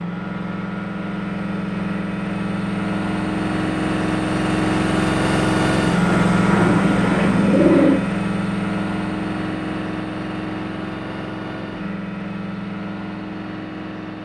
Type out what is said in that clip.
(no speech)